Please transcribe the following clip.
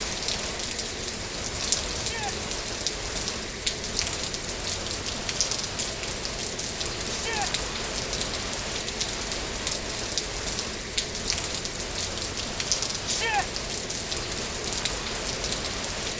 (no speech)